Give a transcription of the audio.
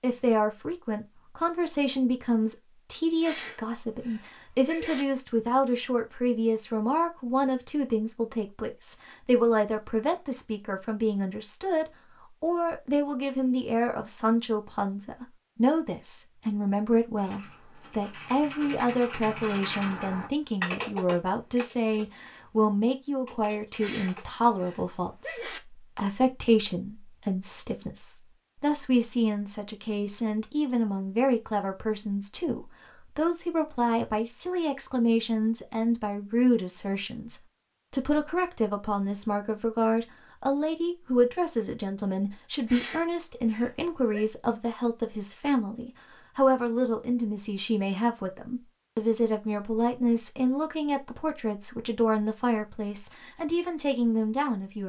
If they are frequent, conversation becomes tedious gossiping. If introduced without a short previous remark, one of two things will take place. They will either prevent the speaker from being understood, or they will give him the air of Sancho Panza. Know this, and remember it well, that every other preparation than thinking what you are about to say will make you acquire two intolerable faults: affectation and stiffness. Thus we see in such a case, and even among very clever persons too, those who reply by silly exclamations and by rude assertions. To put a corrective upon this mark of regard, a lady who addresses a gentleman should be earnest in her inquiries of the health of his family, however little intimacy she may have with them. The visit of mere politeness in looking at the portraits which adorn the fireplace, and even taking them down if you